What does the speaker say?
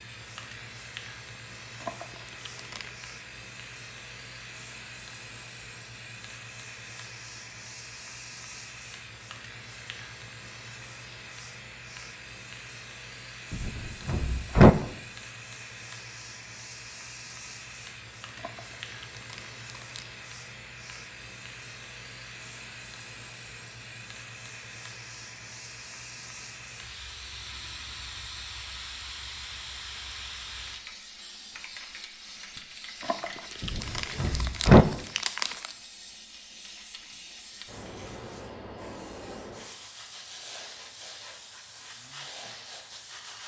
(no speech)